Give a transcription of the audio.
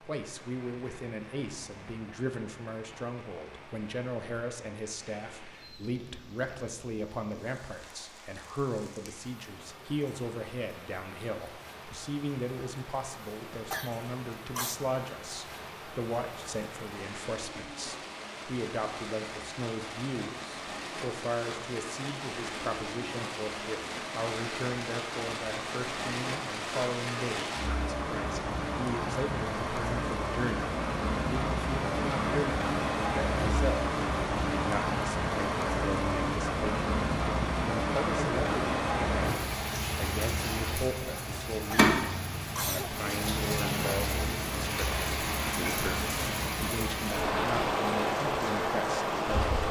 Twice we were within an ace of being driven from our stronghold when General Harris and his staff leaped recklessly upon the ramparts and hurled the besiegers heels over head downhill. Perceiving that it was impossible with their small number to dislodge us, the watch sent for reinforcements. We adopted Uncle Snow's views, so far as to accede to his proposition forthwith. Our return, therefore, by the first train on the following day did not surprise him. He excited the plan for the journey, and didn't feel any hurry that myself did not disappoint his love and disappointment. What was the other thing? Advancing the polka to full music on a pioneer and ballroom script to the purpose. Engagement was not only deeply impressed by the